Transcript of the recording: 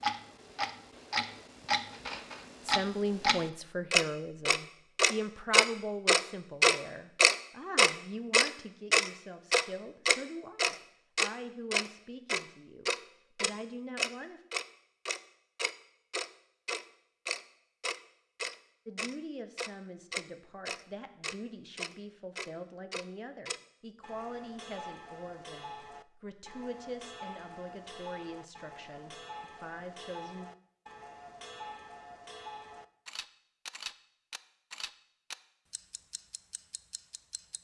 Assembling points for heroism. The improbable was simple there. You want to get yourself skilled? So do I who am speaking to you. But I do not want to. The duty of some is to depart. That duty should be fulfilled like any other. Equality has an origin. Gratuitous and obligatory instruction. 5 chosen.